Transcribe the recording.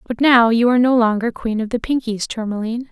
But now you are no longer Queen of the Pinkies, Tourmaline.